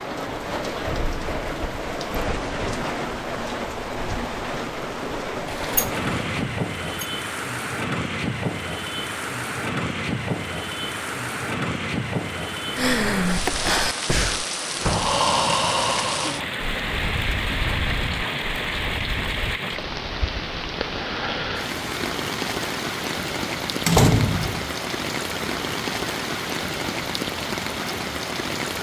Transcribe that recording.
(no speech)